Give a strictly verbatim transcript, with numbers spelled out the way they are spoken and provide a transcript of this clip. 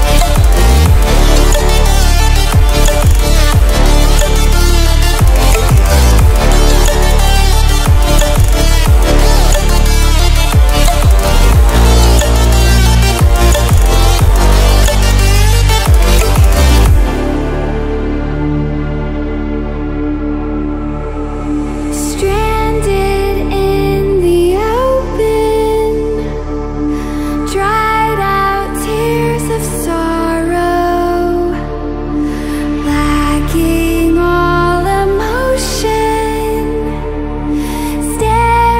(no speech)